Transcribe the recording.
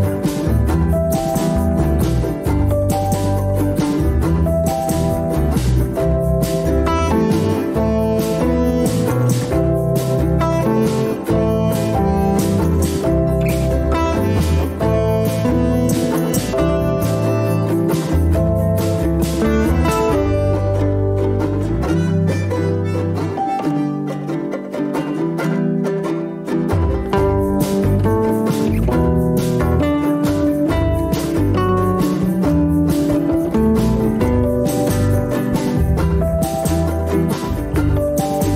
(no speech)